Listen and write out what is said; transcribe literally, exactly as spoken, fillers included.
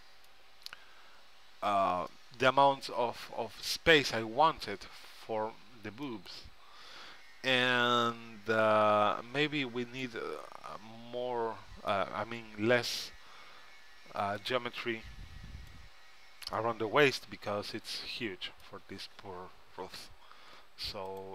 uh, the amount of, of space I wanted for the boobs. And uh, maybe we need uh, more, uh, I mean less uh, geometry around the waist, because it's huge for this poor Ruth. So